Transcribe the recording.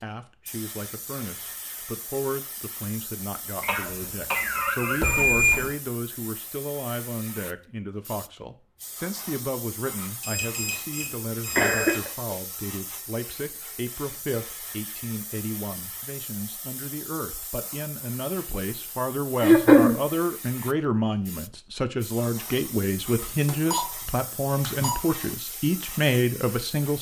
Aft, she was like a furnace, but forward the flames had not gotten below deck. So we four carried those who were still alive on deck into the forecastle. Since the above was written, I have received a letter from Dr. Paul dated Leipzig, April 5th, 1881. Invasions under the earth. But in another place, farther west, are other and greater monuments, such as large gateways with hinges, platforms, and porches, each made of a single